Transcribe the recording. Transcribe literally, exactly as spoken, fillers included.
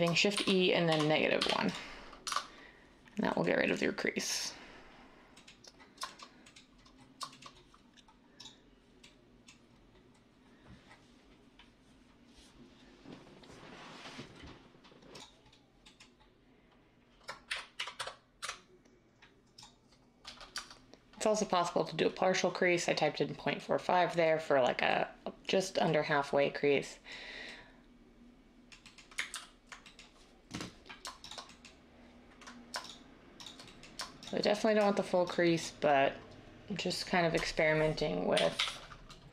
Shift E and then negative one. And that will get rid of your crease. It's also possible to do a partial crease. I typed in zero point four five there for like a just under halfway crease. I definitely don't want the full crease, but I'm just kind of experimenting with